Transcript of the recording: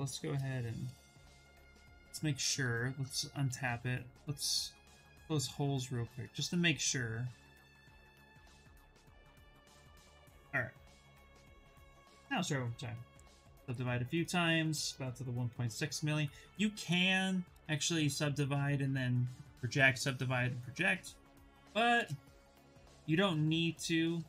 Let's go ahead and let's make sure. Let's untap it. Let's close holes real quick just to make sure. Alright. Now start over time. Subdivide a few times, about to the 1.6 million. You can actually subdivide and then project, subdivide, and project, but you don't need to.